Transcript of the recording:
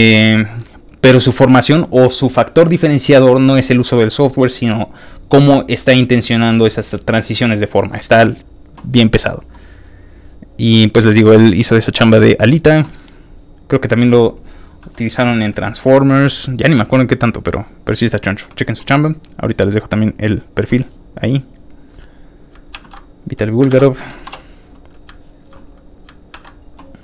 pero su formación o su factor diferenciador no es el uso del software, sino cómo está intencionando esas transiciones de forma. Está bien pesado. Y pues les digo, él hizo esa chamba de Alita. Creo que también lo utilizaron en Transformers. Ya ni me acuerdo en qué tanto, pero sí está choncho. Chequen su chamba. Ahorita les dejo también el perfil ahí. Vitaly Bulgarov.